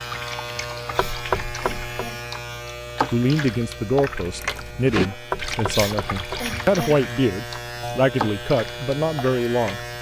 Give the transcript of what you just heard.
He leaned against the doorpost, knitted, and saw nothing. He had a white beard, raggedly cut, but not very long.